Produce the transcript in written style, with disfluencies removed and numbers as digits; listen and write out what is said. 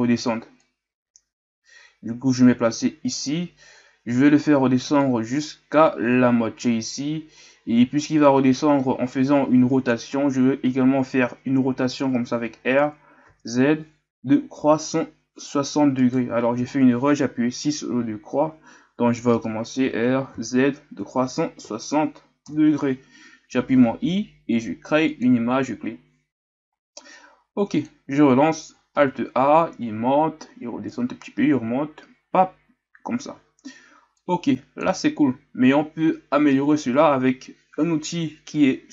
redescendre. Du coup, je vais me placer ici. Je vais le faire redescendre jusqu'à la moitié ici. Et puisqu'il va redescendre en faisant une rotation, je vais également faire une rotation comme ça avec R, Z, de croissant 60 degrés. Alors j'ai fait une erreur, j'ai appuyé 6 sur le de croix. Donc je vais recommencer R, Z, de croissant 60 degrés. J'appuie mon I et je crée une image clé. Ok, je relance, Alt A, il monte, il redescend un petit peu, il remonte, pap, comme ça. Ok, là c'est cool, mais on peut améliorer cela avec un outil qui est